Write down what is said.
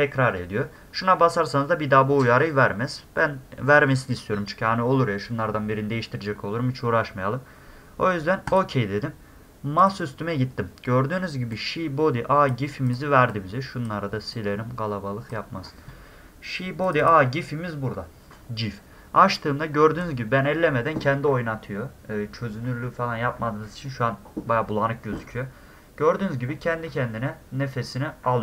tekrar ediyor. Şuna basarsanız da bir daha bu uyarıyı vermez. Ben vermesini istiyorum çünkü hani olur ya şunlardan birini değiştirecek olurum, hiç uğraşmayalım. O yüzden OK dedim. Masaüstüme gittim. Gördüğünüz gibi SheBody A gifimizi verdi bize. Şunları da silerim, kalabalık yapmasın. SheBody A gifimiz burada. GIF. Açtığımda gördüğünüz gibi ben ellemeden kendi oynatıyor. Çözünürlüğü falan yapmadığınız için şu an baya bulanık gözüküyor. Gördüğünüz gibi kendi kendine nefesini alıyor.